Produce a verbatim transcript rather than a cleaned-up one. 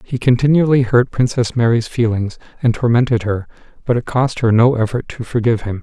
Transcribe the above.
He continually hurt Princess Mary's feelings and tormented her, but it cost her no effort to forgive him.